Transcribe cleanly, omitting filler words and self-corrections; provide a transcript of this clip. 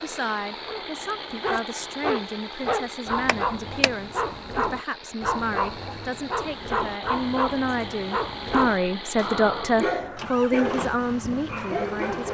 Besides, there's something rather strange in the Princess's manner and appearance, and perhaps Miss Murray doesn't take to her any more than I do." "Murray," said the doctor, folding his arms neatly behind his